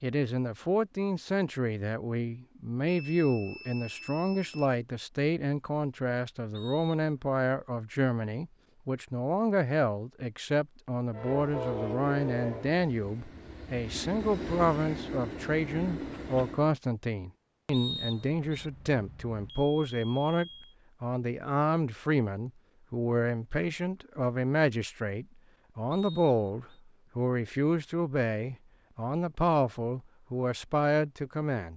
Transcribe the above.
It is in the 14th century that we may view in the strongest light the state and contrast of the Roman Empire of Germany, which no longer held, except on the borders of the Rhine and Danube, a single province of Trajan or Constantine. And dangerous attempt to impose a monarch on the armed freemen, who were impatient of a magistrate, on the bold, who refused to obey, on the powerful, who aspired to command.